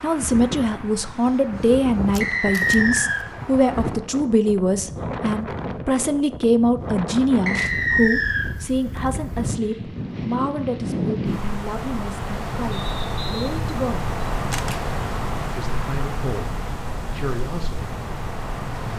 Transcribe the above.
Now the cemetery was haunted day and night by jinns who were of the true believers, and presently came out a genie who, seeing Hassan asleep, marveled at his beauty and loveliness and cried, "Glory to God." Is the final call curiosity?